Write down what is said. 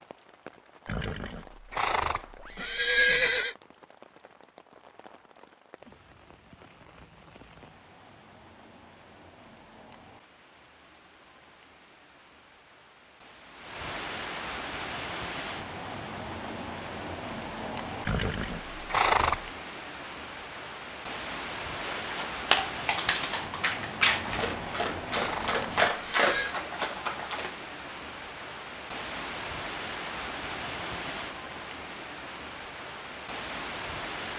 (no speech)